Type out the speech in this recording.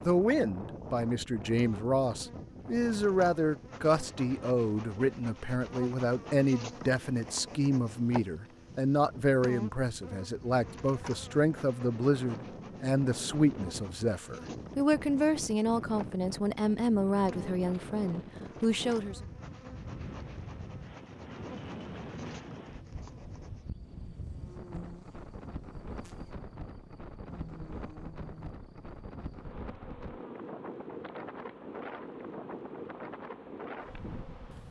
The Wind by Mr. James Ross is a rather gusty ode written apparently without any definite scheme of meter, and not very impressive as it lacked both the strength of the blizzard and the sweetness of Zephyr. We were conversing in all confidence when M.M. arrived with her young friend, who showed her...